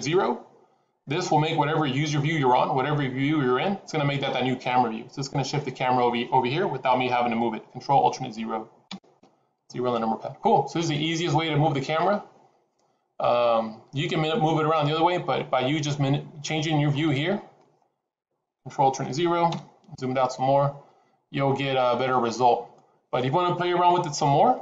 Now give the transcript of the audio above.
0. This will make whatever user view you're on, whatever view you're in, it's going to make that new camera view. So it's going to shift the camera over here without me having to move it. Control Alternate 0. 0 on the number pad. Cool. So this is the easiest way to move the camera. You can move it around the other way, but by you just changing your view here, Control Alternate 0, zoom it out some more, you'll get a better result. But if you want to play around with it some more,